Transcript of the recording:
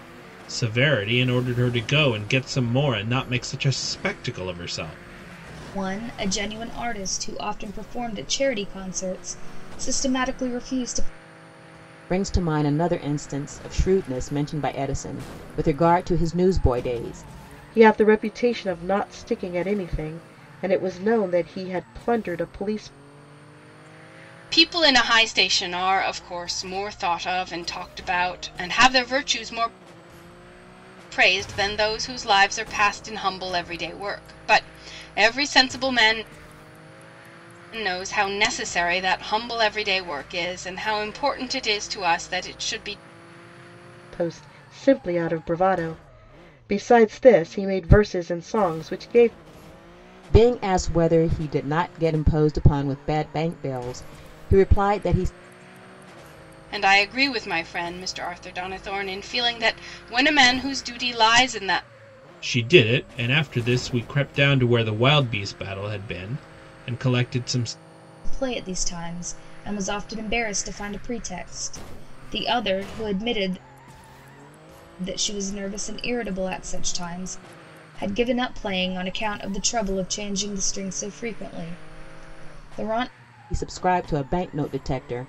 severity and ordered her to go and get some more and not make such a spectacle of herself. One, a genuine artist who often performed at charity concerts, systematically refused to... Brings to mind another instance of shrewdness mentioned by Edison with regard to his newsboy days. He had the reputation of not sticking at anything, and it was known that he had plundered a police. People in a high station are, of course, more thought of and talked about, and have their virtues more praised than those whose lives are passed in humble everyday work. But every sensible man knows how necessary that humble everyday work is, and how important it is to us that it should be post simply out of bravado. Besides this, he made verses and songs which gave... Being asked whether he did not get imposed upon with bad bank bills, he replied that he... And I agree with my friend, Mr. Arthur Donnithorne, in feeling that when a man whose duty lies in that... She did it, and after this we crept down to where the wild beast battle had been, and collected some... play at these times, and was often embarrassed to find a pretext. The other, who admitted that she was nervous and irritable at such times, had given up playing on account of the trouble of changing the strings so frequently. He subscribed to a banknote detector